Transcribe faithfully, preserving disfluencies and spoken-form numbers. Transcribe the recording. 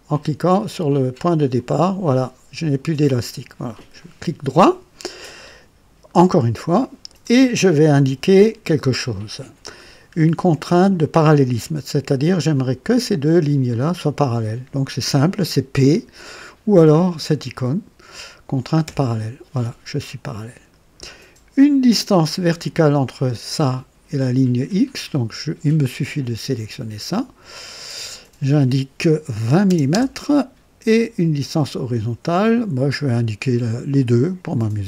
en cliquant sur le point de départ. Voilà, je n'ai plus d'élastique. Voilà, je clique droit, encore une fois, et je vais indiquer quelque chose. Une contrainte de parallélisme, c'est-à-dire j'aimerais que ces deux lignes-là soient parallèles. Donc c'est simple, c'est P, ou alors cette icône, contrainte parallèle. Voilà, je suis parallèle. Une distance verticale entre ça et la ligne X, donc je, il me suffit de sélectionner ça. J'indique vingt millimètres et une distance horizontale, moi je vais indiquer la, les deux pour m'amuser.